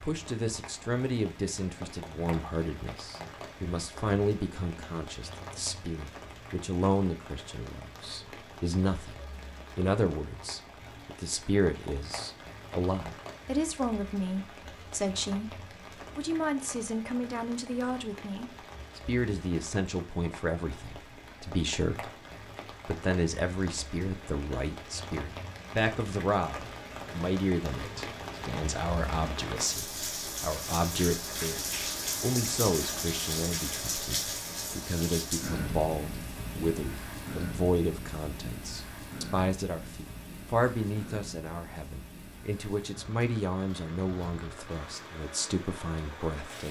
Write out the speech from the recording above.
Pushed to this extremity of disinterested warm-heartedness, we must finally become conscious that the Spirit, which alone the Christian loves, is nothing. In other words, that the Spirit is a lie. It is wrong of me, said she. Would you mind, Susan, coming down into the yard with me? Spirit is the essential point for everything, to be sure. But then is every spirit the right spirit? Back of the rod, mightier than it, stands our obduracy, our obdurate faith. Only so is Christianity trusted, because it has become bald, withered, and void of contents, despised at our feet, far beneath us in our heaven, into which its mighty arms are no longer thrust, and its stupefying breath